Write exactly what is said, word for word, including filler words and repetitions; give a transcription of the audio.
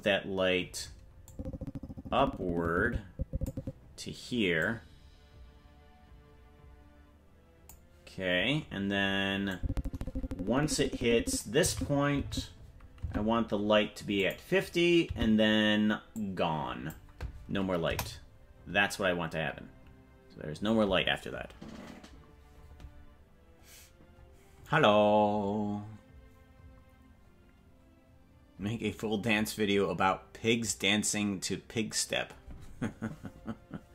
that light upward to here. Okay, and then once it hits this point, I want the light to be at fifty, and then gone. No more light. That's what I want to happen. So there's no more light after that. Hello. Make a full dance video about pigs dancing to pig step.